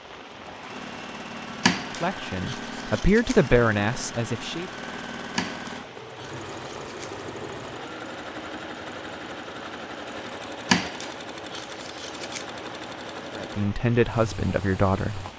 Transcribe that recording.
Reflection appeared to the Baroness as if shaped. The intended husband of your daughter.